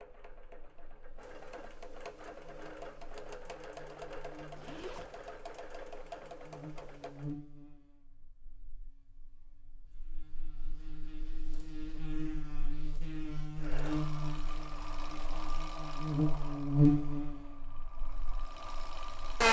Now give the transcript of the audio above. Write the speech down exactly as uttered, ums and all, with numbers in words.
(no speech)